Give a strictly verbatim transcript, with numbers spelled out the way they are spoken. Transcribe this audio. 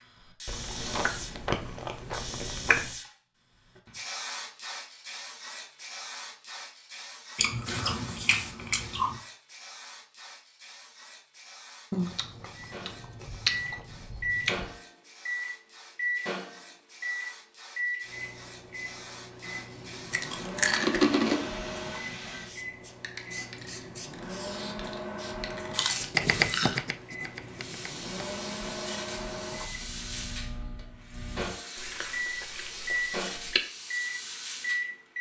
(no speech)